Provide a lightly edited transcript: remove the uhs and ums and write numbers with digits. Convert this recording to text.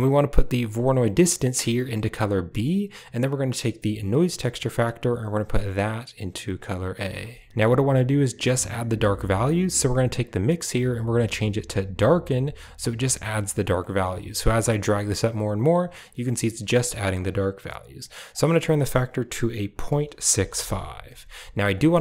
We want to put the Voronoi distance here into color B, and then we're going to take the noise texture factor and we're going to put that into color A. Now what I want to do is just add the dark values. So we're going to take the mix here and we're going to change it to darken. So it just adds the dark values. So as I drag this up more and more, you can see it's just adding the dark values. So I'm going to turn the factor to a 0.65. Now I do want